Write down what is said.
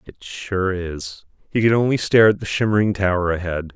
It sure is. He could only stare at the shimmering tower ahead.